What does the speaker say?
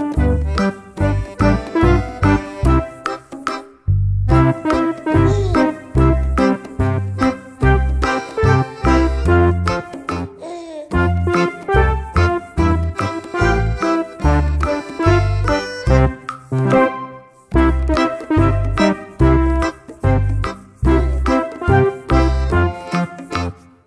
(no speech)